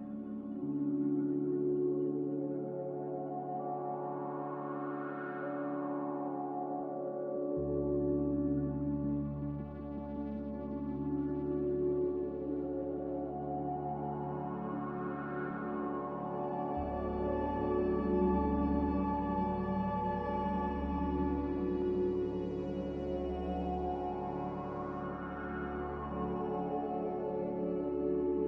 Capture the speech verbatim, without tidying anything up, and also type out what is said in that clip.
(no speech)